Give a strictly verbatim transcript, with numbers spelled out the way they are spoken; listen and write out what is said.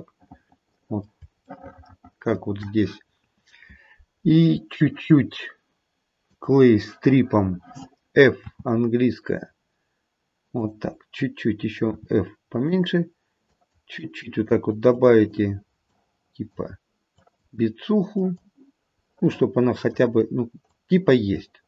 Вот. Как вот здесь. И чуть-чуть клей стрипом F английская. Вот так. Чуть-чуть еще F поменьше. Чуть-чуть вот так вот добавите типа бицуху. Ну, чтобы она хотя бы, ну, типа есть.